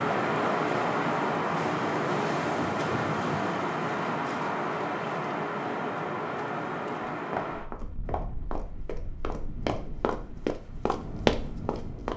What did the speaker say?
(no speech)